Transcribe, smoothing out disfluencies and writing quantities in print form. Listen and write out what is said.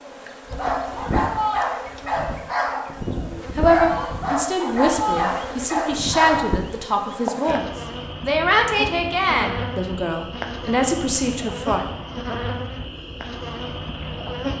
However, instead of whispering, he simply shouted at the top of his voice. "They're at it again!" Little girl, and as he perceived her fright,